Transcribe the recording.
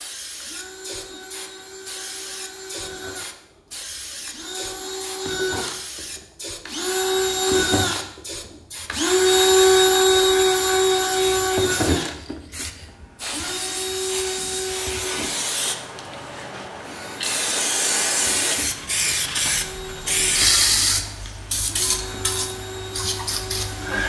(no speech)